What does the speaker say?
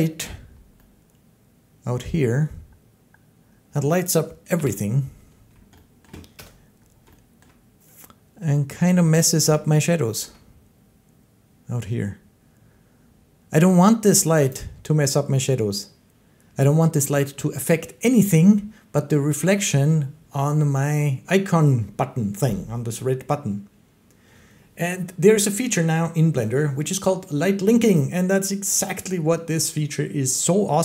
out here that lights up everything and kind of messes up my shadows out here. I don't want this light to mess up my shadows. I don't want this light to affect anything but the reflection on my icon button thing, on this red button. And there's a feature now in Blender which is called light linking, and that's exactly what this feature is so awesome.